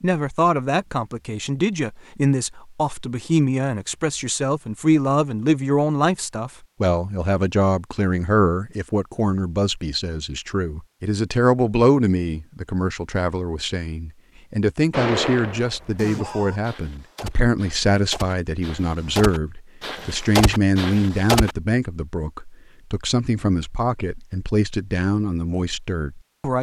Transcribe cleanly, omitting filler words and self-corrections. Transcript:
Never thought of that complication, did you, in this off to Bohemia and express yourself and free love and live your own life stuff? Well, he'll have a job clearing her if what Coroner Busby says is true. It is a terrible blow to me, the commercial traveler was saying, and to think I was here just the day before it happened. Apparently satisfied that he was not observed, the strange man leaned down at the bank of the brook, took something from his pocket, and placed it down on the moist dirt.